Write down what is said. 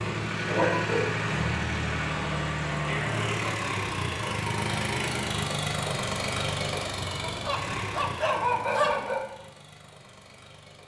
(no speech)